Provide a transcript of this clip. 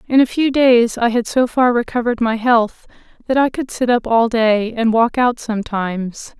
In a few days I had so far recovered my health that I could sit up all day and walk out sometimes.